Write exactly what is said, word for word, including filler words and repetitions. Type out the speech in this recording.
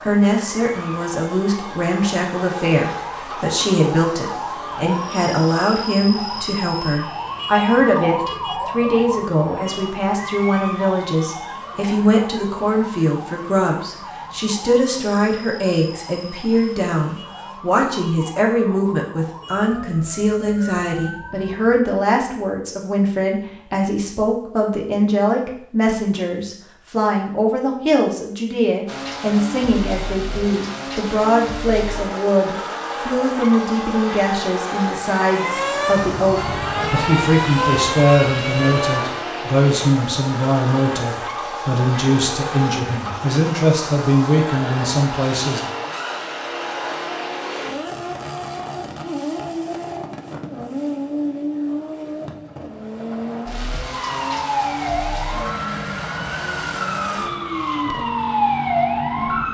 Her nest certainly was a loose, ramshackle affair, but she had built it, and had allowed him to help her. I heard of it three days ago as we passed through one of the villages. If he went to the cornfield for grubs, she stood astride her eggs and peered down, watching his every movement with unconcealed anxiety. But he heard the last words of Winfried as he spoke of the angelic messengers flying over the hills of Judea and singing as they flew. The broad flakes of wood flew from the deepening gashes in the sides of the oak. But he frequently spared and promoted those whom some vile motive had induced to injure him. His interest had been weakened in some places.